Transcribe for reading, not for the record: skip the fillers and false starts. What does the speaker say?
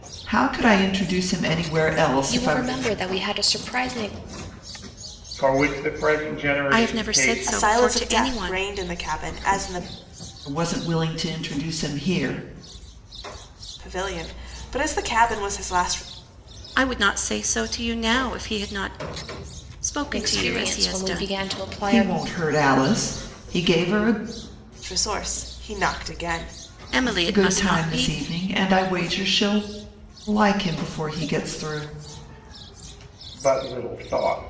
How could I introduce him anywhere else? You will remember that we had a surprising... For which the present generation... I have never said so before to anyone. Reigned in the cabin, as in the... I wasn't willing to introduce him here. Pavilion. But as the cabin was his last... I would not say so to you now if he had not spoken to you as he has done. Began to apply he won't hurt Alice. He gave her a... resource. He knocked again. Emily, it must not be... Good time this evening, and I wager she'll like him before he gets through. But little thought.